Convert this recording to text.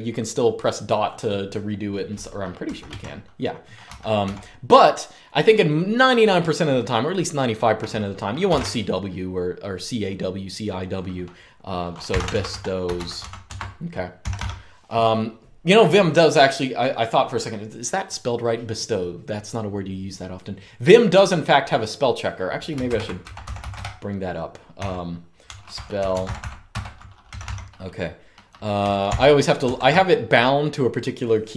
You can still press dot to redo it, or I'm pretty sure you can. Yeah. But I think in 99% of the time, or at least 95% of the time, you want CW or CAW, CIW. So bestos. Okay. You know, Vim does actually, I thought for a second, is that spelled right? Bestow. That's not a word you use that often. Vim does in fact have a spell checker. Actually, maybe I should bring that up. Spell. Okay. I always have to, I have it bound to a particular key.